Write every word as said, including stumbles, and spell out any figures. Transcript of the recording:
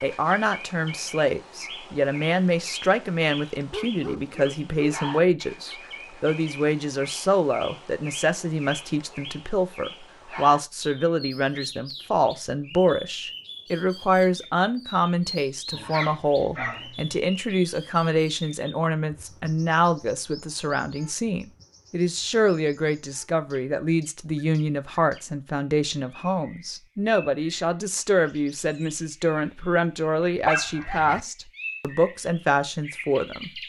They are not termed slaves, yet a man may strike a man with impunity because he pays him wages, though these wages are so low that necessity must teach them to pilfer, whilst servility renders them false and boorish. It requires uncommon taste to form a whole, and to introduce accommodations and ornaments analogous with the surrounding scene. It is surely a great discovery that leads to the union of hearts and foundation of homes. "Nobody shall disturb you," said Missus Durrant peremptorily as she passed, "the books and fashions for them."